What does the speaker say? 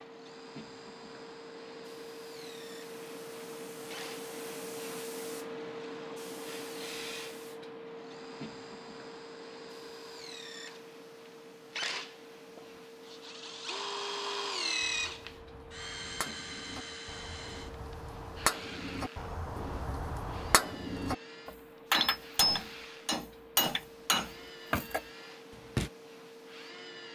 (no speech)